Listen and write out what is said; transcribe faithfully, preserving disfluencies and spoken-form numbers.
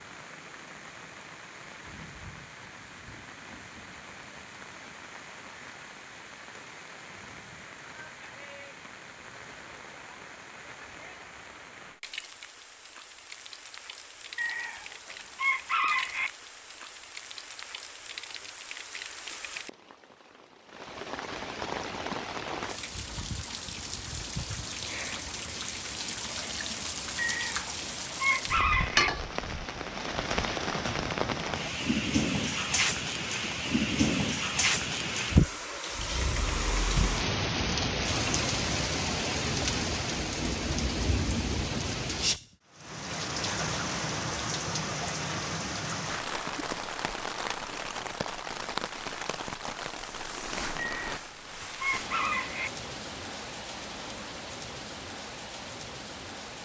(no speech)